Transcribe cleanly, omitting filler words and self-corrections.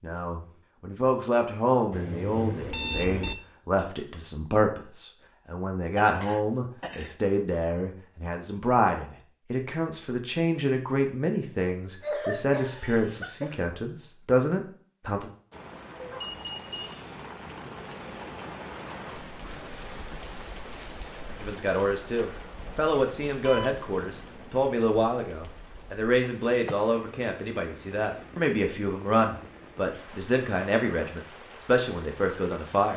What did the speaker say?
Now, when folks left home in the old days, they left it to some purpose, and when they got home they stayed there and had some pride in it. It accounts for the change in a great many things, the sad disappearance of sea captains, doesn't it? Evan's got orders too. A fellow would see him go to headquarters, told me a little while ago, and they're raising blades all over camp. Anybody can see that. There may be a few of them run, but there's them kind in every regiment, especially when they first goes under fire.